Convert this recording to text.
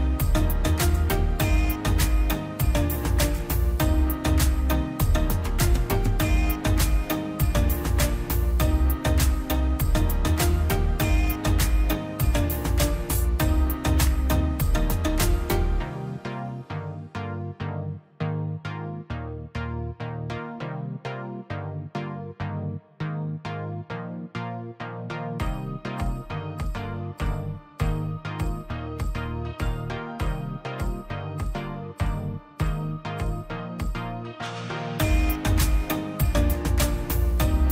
(no speech)